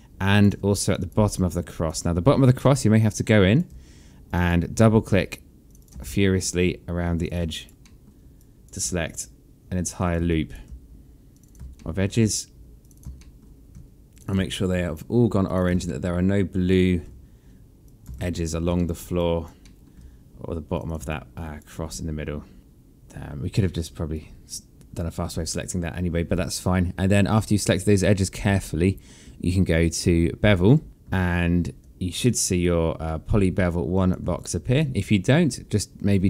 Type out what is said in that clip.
and also at the bottom of the cross. Now the bottom of the cross, you may have to go in and double click furiously around the edge to select an entire loop of edges. I'll make sure they have all gone orange and that there are no blue edges along the floor or the bottom of that cross in the middle. We could have just probably done a fast way of selecting that anyway, but that's fine. And then after you select those edges carefully, you can go to bevel and you should see your poly bevel 1 box appear. If you don't, just maybe